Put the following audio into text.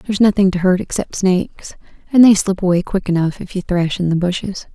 There's nothing to hurt except snakes, and they slip away quick enough if you thrash in the bushes.